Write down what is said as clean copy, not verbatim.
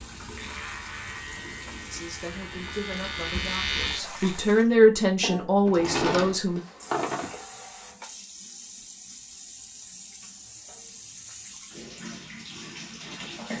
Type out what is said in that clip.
that have been given up by the doctors. Return their attention always to those whom